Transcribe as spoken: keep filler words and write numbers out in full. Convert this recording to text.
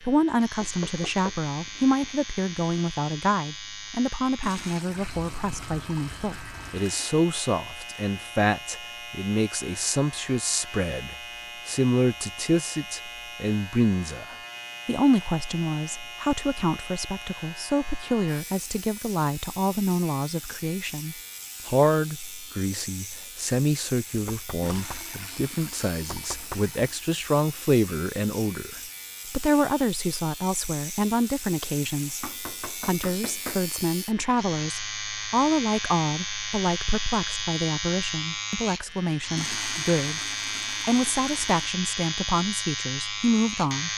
To one unaccustomed to the chaparral, he might have appeared going without a guide, and upon a path never before pressed by human foot. It is so soft and fat, it makes a sumptuous spread, similar to tilsit and brinza. The only question was, how to account for a spectacle so peculiar as to give the lie to all the known laws of creation. Hard, greasy, semicircular form of different sizes, with extra strong flavor and odor. But there were others who saw it elsewhere and on different occasions. Hunters, herdsmen, and travelers, all alike awed, alike perplexed by the apparition. Simple exclamation, good, and with satisfaction stamped upon his features, he moved on.